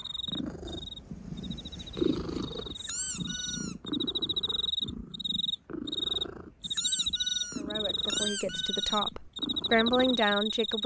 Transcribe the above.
Heroic before he gets to the top. Scrambling down, Jacob